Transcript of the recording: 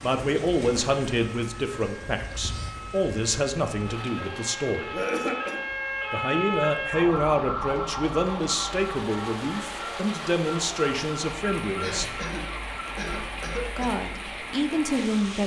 But we always hunted with different packs. All this has nothing to do with the story. The hyena hailed our approach with unmistakable relief and demonstrations of friendliness. God, even to whom the